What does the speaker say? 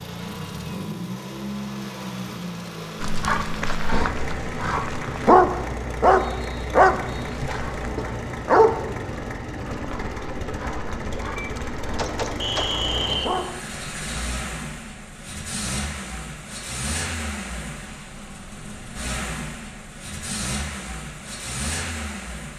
(no speech)